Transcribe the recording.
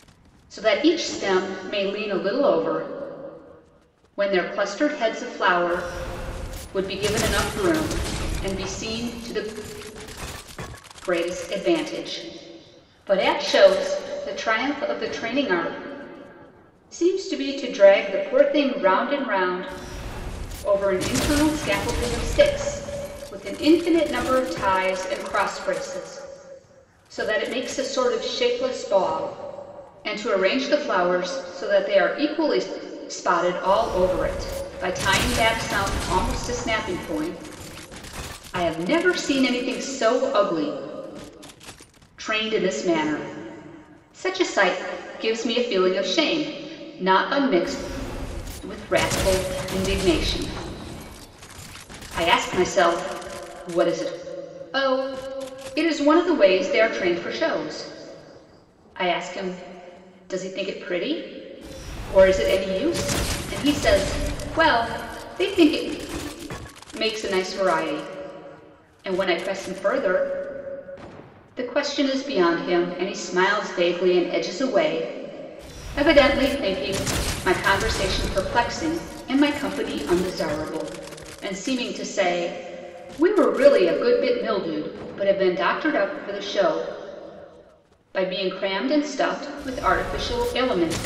so that each stem may lean a little over. When their clustered heads of flower would be given enough room and be seen to the greatest advantage. But at shows, the triumph of the training art seems to be to drag the poor thing round and round over an internal scaffolding of sticks with an infinite number of ties and cross braces, so that it makes a sort of shapeless ball, and to arrange the flowers so that they are equally spotted all over it by tying back some almost to snapping point. I have never seen anything so ugly trained in this manner. Such a sight gives me a feeling of shame, not unmixed with wrathful indignation. I ask myself, what is it? Oh, it is one of the ways they are trained for shows. I ask him, does he think it pretty? Or is it any use? And he says, well, they think it makes a nice variety. And when I press him further, the question is beyond him, and he smiles vaguely and edges away, evidently thinking my conversation perplexing and my company undesirable, and seeming to say, we were really a good bit mildewed, but have been doctored up for the show by being crammed and stuffed with artificial elements